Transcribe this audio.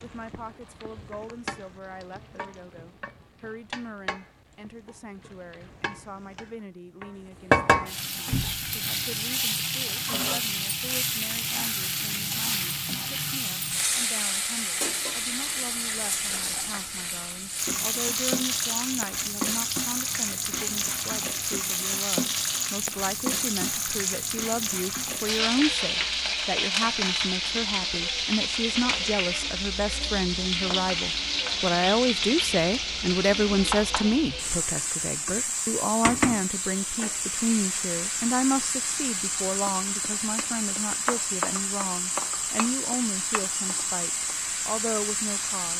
With my pockets full of gold and silver, I left the Redodo, hurried to Marin, entered the sanctuary, and saw my divinity leaning against the lampstand. He had good reason to fear, for suddenly a foolish Mary Andrews came behind me, picked me up, and down I tumbled. I do not love you less on that account, my darling, although during this long night you have not condescended to give me the slightest proof of your love. Most likely she meant to prove that she loved you for your own sake, that your happiness makes her happy, and that she is not jealous of her best friend being her rival. What I always do say, and what everyone says to me, protested Egbert. Do all I can to bring peace between you two, and I must succeed before long, because my friend is not guilty of any wrong, and you only feel some spite, although with no cause.